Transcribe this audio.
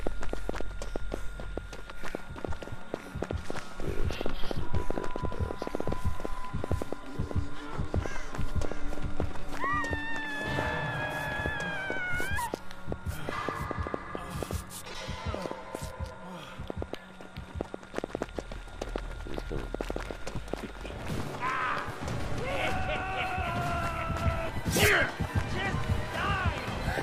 (no speech)